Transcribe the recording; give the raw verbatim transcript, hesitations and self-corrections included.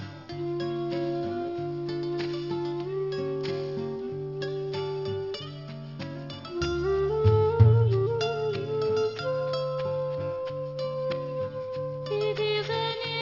(no speech)